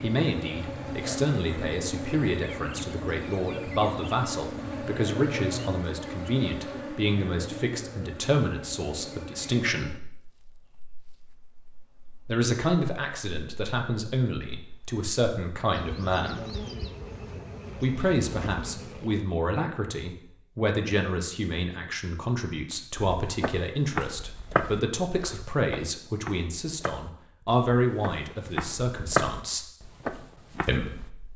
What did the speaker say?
He may indeed externally pay a superior deference to the great lord above the vassal, because riches are the most convenient, being the most fixed and determinate source of distinction. There is a kind of accident that happens only to a certain kind of man. We praise perhaps with more alacrity where the generous humane action contributes to our particular interest, but the topics of praise which we insist on are very wide of this circumstance.